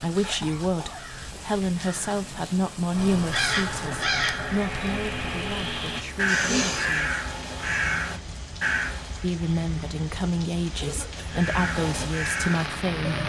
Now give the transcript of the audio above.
I wish you would. Helen herself had not more numerous suitors, nor married the wife with shrewd relatives. Be remembered in coming ages, and add those years to my fame.